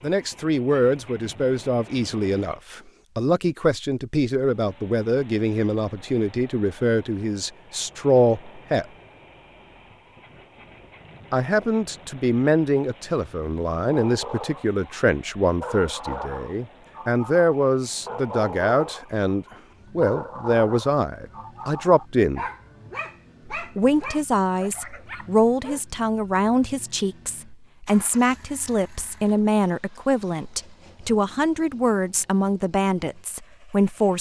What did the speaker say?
The next 3 words were disposed of easily enough. A lucky question to Peter about the weather, giving him an opportunity to refer to his straw hat. I happened to be mending a telephone line in this particular trench one thirsty day, and there was the dugout, and, well, there was I. I dropped in. Winked his eyes, rolled his tongue around his cheeks, and smacked his lips in a manner equivalent to 100 words among the bandits when forced